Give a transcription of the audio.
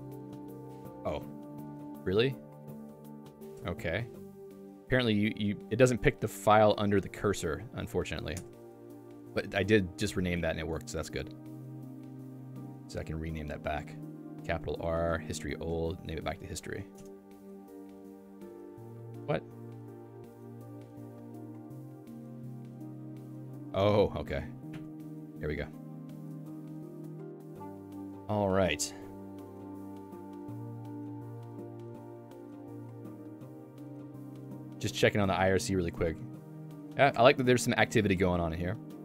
Oh, really? Okay. Apparently it doesn't pick the file under the cursor, unfortunately. But I did just rename that and it worked, so that's good. So I can rename that back. Capital R, history old, name it back to history. What? Oh, okay. Here we go. All right. Just checking on the IRC really quick. I like that there's some activity going on in here.